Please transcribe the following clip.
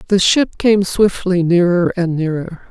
The ship came swiftly nearer and nearer.